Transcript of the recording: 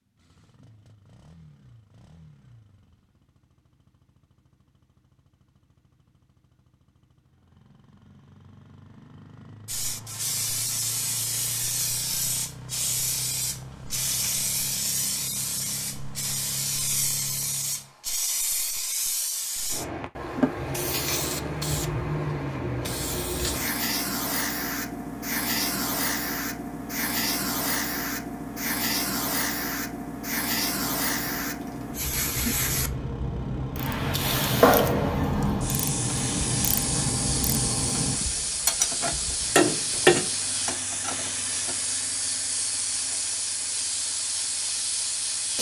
(no speech)